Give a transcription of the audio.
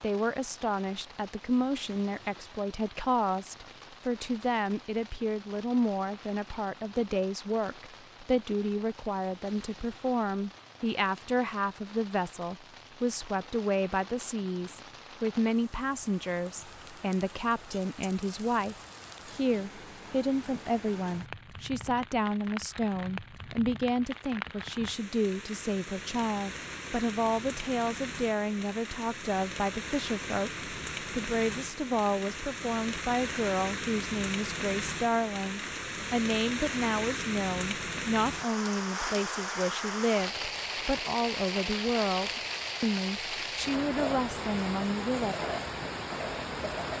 They were astonished at the commotion their exploit had caused, for to them it appeared little more than a part of the day's work the duty required them to perform. The after half of the vessel was swept away by the seas, with many passengers, and the captain and his wife. Here, hidden from everyone, she sat down on a stone and began to think what she should do to save her child. But of all the tales of daring never talked of by the fisher folk, the bravest of all was performed by a girl whose name was Grace Darling, a name that now is known not only in the places where she lived, but all over the world. Suddenly she heard a rustling among the willows.